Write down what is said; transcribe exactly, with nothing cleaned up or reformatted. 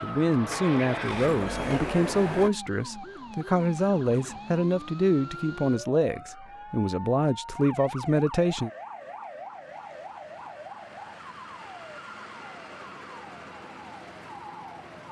The wind soon after rose and became so boisterous that Carrizales had enough to do to keep on his legs and was obliged to leave off his meditation.